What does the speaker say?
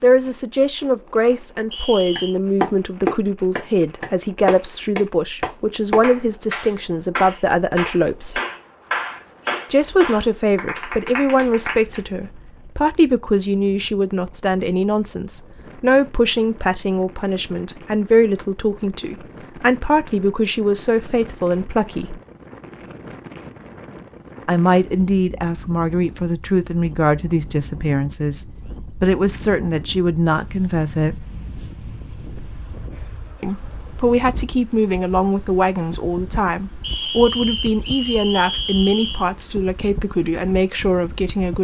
There is a suggestion of grace and poise in the movement of the Kudu-bull's head as he gallops through the bush, which is one of his distinctions above the other antelopes. Jess was not a favourite, but everyone respected her, partly because you knew she would not stand any nonsense, no pushing, patting or punishment, and very little talking to, and partly because she was so faithful and plucky. I might indeed ask Marguerite for the truth in regard to these disappearances, but it was certain that she would not confess it. For we had to keep moving along with the wagons all the time, or it would have been easy enough in many parts to locate the kudu and make sure of getting a good